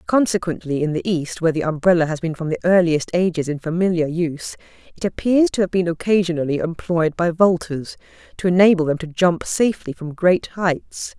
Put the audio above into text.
Consequently, in the East, where the umbrella has been from the earliest ages in familiar use, it appears to have been occasionally employed by vaulters, to enable them to jump safely from great heights.